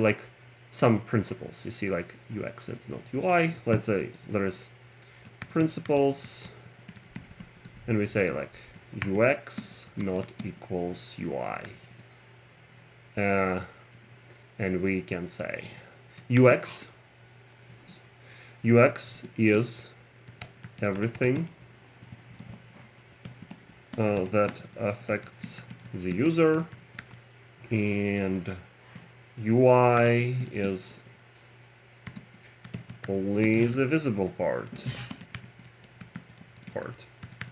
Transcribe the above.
like some principles. You see like UX, it's not UI. Let's say there is principles, and we say like UX not equals UI. And we can say UX is everything that affects the user, and UI is only the visible part.